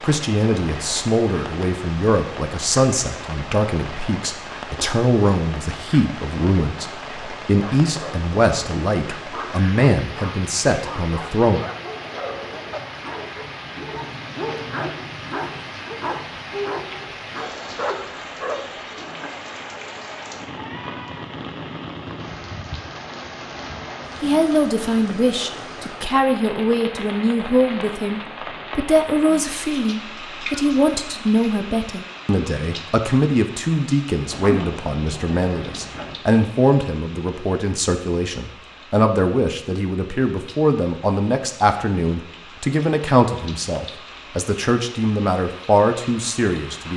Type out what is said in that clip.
Christianity had smoldered away from Europe like a sunset on darkening peaks. Eternal Rome was a heap of ruins. In east and west alike, a man had been set upon the throne. He had no defined wish to carry her away to a new home with him, but there arose a feeling that he wanted to know her better. In a day, a committee of 2 deacons waited upon Mr. Manlius and informed him of the report in circulation, and of their wish that he would appear before them on the next afternoon to give an account of himself, as the church deemed the matter far too serious to be